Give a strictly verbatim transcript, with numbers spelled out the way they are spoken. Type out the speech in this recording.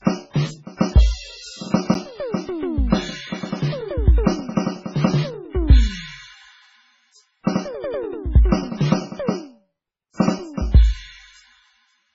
(no speech)